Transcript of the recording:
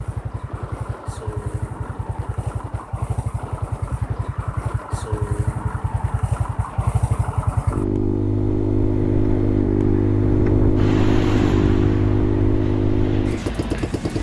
(no speech)